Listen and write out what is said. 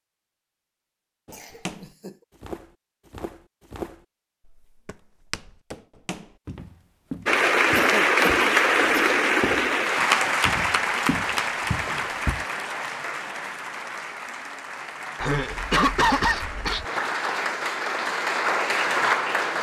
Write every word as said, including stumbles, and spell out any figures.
(no speech)